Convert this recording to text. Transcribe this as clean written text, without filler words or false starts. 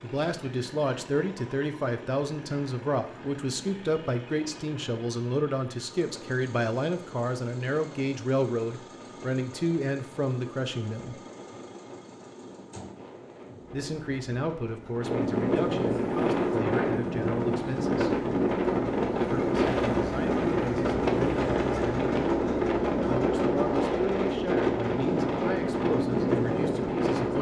The blast would dislodge 30 to 35,000 tons of rock, which was scooped up by great steam shovels and loaded onto skips carried by a line of cars on a narrow gauge railroad running to and from the crushing mill. This increase in output, of course, means a reduction in the cost of labor and of general expenses.